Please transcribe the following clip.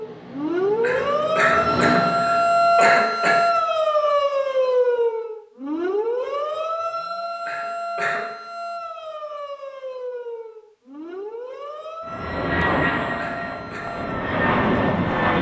(no speech)